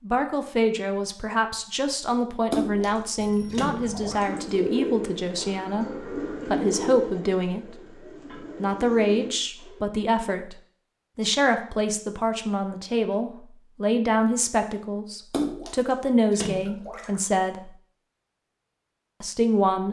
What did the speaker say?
Barkilphedro was perhaps just on the point of renouncing not his desire to do evil to Josiana, but his hope of doing it. Not the rage, but the effort. The sheriff placed the parchment on the table, laid down his spectacles, took up the nosegay, and said, "Testing 1,